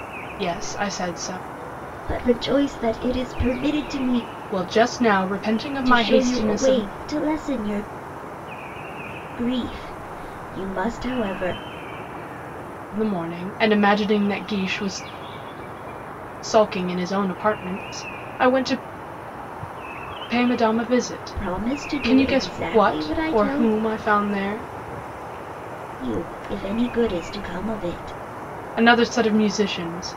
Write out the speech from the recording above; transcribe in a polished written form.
Yes, I said so. But rejoice that it is permitted to me. Well, just now, repenting of my hastiness, to lessen your grief. You must, however, the morning, and imagining that Guiche was sulking in his own apartments, I went to pay Madame a visit. Promise to do Can you guess exactly what or whom I found there? You, if any good is to come of it. Another set of musicians.